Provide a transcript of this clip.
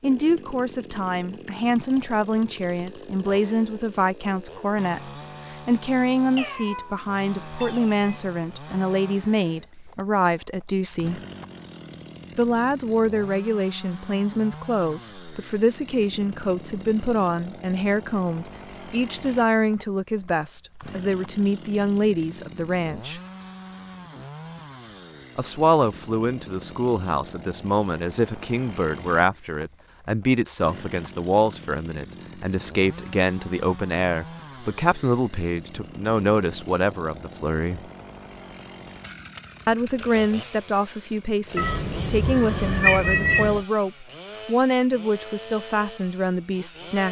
In due course of time, a handsome travelling chariot, emblazoned with a viscount's coronet, and carrying on the seat behind a portly manservant and a lady's maid, arrived at Ducie. The lads wore their regulation plainsmen's clothes, but for this occasion coats had been put on, and hair combed, each desiring to look his best, as they were to meet the young ladies of the ranch. A swallow flew into the schoolhouse at this moment as if a kingbird were after it, and beat itself against the walls for a minute, and escaped again to the open air, but Captain Littlepage took no notice whatever of the flurry. The lad with a grin stepped off a few paces, taking with him, however, the coil of rope, one end of which was still fastened round the beast's neck.